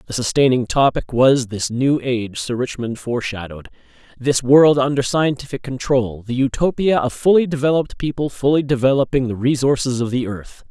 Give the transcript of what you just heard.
The sustaining topic was this new age Sir Richmond foreshadowed. This world under scientific control, the utopia of fully developed people fully developing the resources of the earth.